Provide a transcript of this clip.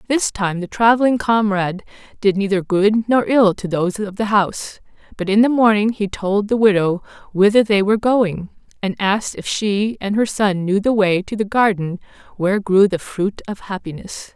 This time the traveling comrade did neither good nor ill to those of the house, but in the morning he told the widow whither they were going, and asked if she and her son knew the way to the garden where grew the fruit of happiness.